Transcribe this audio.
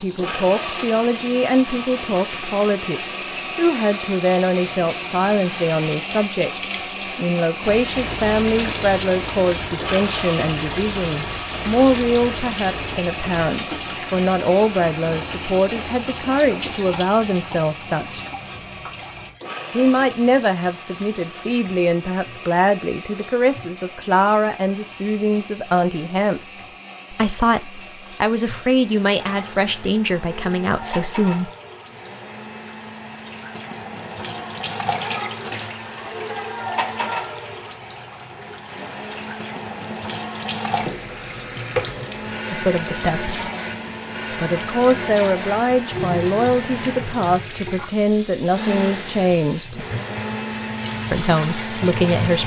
People talk theology and people talk politics. Who had till then only felt silently on these subjects? In loquacious families, Bradlaugh caused dissension and division, more real perhaps than apparent, for not all Bradlaugh's supporters had the courage to avow themselves such. He might never have submitted feebly and perhaps gladly to the caresses of Clara and the soothings of Auntie Hamps. I was afraid you might add fresh danger by coming out so soon. The foot of the steps. But of course they were obliged by loyalty to the past to pretend that nothing was changed. Tone, looking at her